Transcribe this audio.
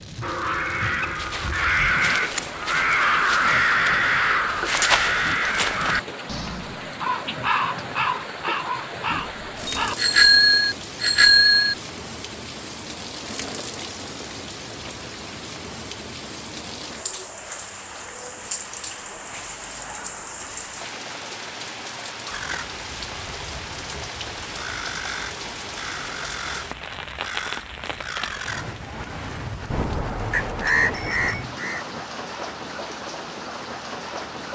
(no speech)